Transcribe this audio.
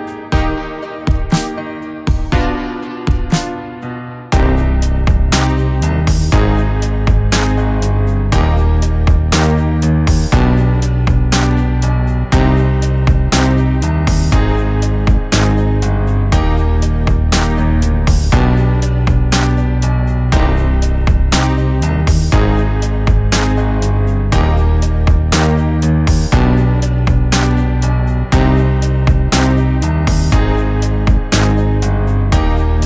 (no speech)